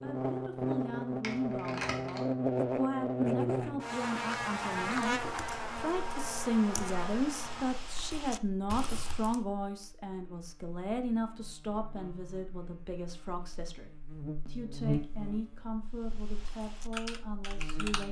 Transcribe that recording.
A beautiful young green brown girl, who had never felt grown up until now, tried to sing with the others, but she had not a strong voice and was glad enough to stop and visit with the biggest frog sister. Do you take any comfort with a tadpole unless you